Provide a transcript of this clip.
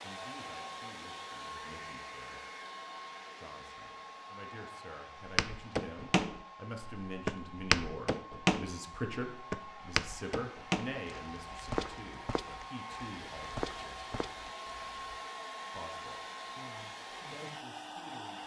My dear sir, had I mentioned him, I must have mentioned many more. Mrs. Pritchard, Mrs. Cibber, nay, and Mr. Cibber too. He too also. Possible.